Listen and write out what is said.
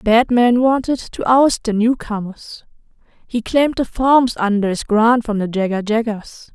Batman wanted to oust the newcomers. He claimed the farms under his grant from the Jagga Jaggas.